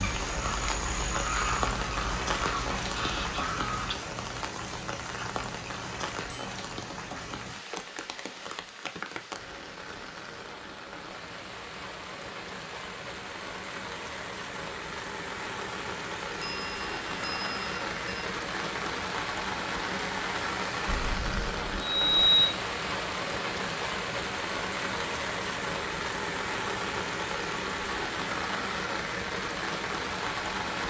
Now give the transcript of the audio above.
(no speech)